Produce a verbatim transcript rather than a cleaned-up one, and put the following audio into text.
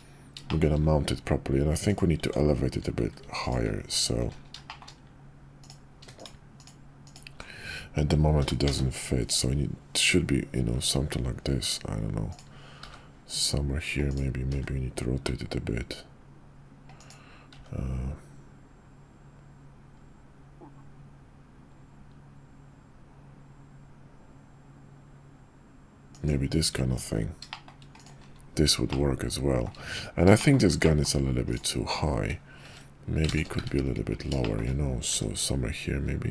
we're gonna mount it properly, and I think we need to elevate it a bit higher. So at the moment it doesn't fit, so it should be, you know, something like this. I don't know, somewhere here maybe. Maybe we need to rotate it a bit. Uh, maybe this kind of thing. This would work as well. And I think this gun is a little bit too high. Maybe it could be a little bit lower, you know, so somewhere here maybe.